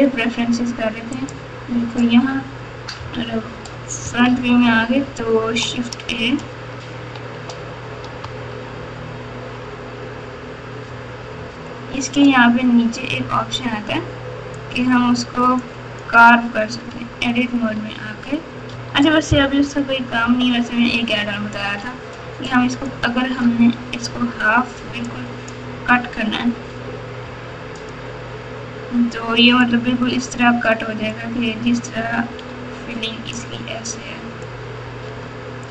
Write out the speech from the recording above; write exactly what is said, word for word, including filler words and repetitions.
Preferences कर रहे थे, देखो यहाँ फ्रंट व्यू में आ गए तो शिफ्ट ए, इसके यहाँ पे नीचे एक ऑप्शन आता है कि हम उसको कार्व कर सकते हैं, एडिट मोड में आकर। अच्छा बस अभी उसका कोई काम नहीं, वैसे मैंने एक ऐड ऑन बताया था कि हम इसको अगर हमने इसको हाफ बिल्कुल कट करना है तो ये मतलब बिल्कुल इस तरह कट हो जाएगा कि जिस तरह फीलिंग इसकी ऐसे है।